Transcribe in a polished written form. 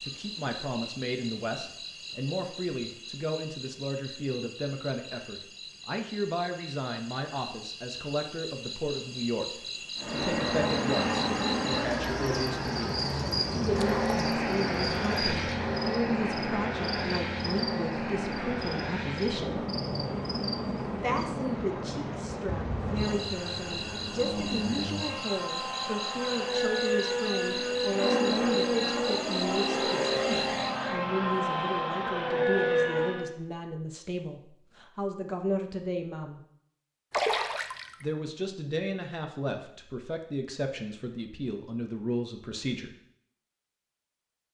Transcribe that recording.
to keep my promise made in the West, and more freely to go into this larger field of democratic effort, I hereby resign my office as Collector of the Port of New York, to take effect at once, or at your earliest convenience. The developments over this topic, however this project might meet with disapproving opposition. Fasten the cheek strap, Mary paraphrased, just as the usual hole for fear of choking his friend, or else knowing the fish that he most is, and when he's a little likely to do it as the oldest man in the stable. How's the governor today, ma'am? There was just a day and a half left to perfect the exceptions for the appeal under the rules of procedure.